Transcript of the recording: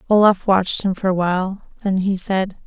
Olaf watched him for a while, then he said,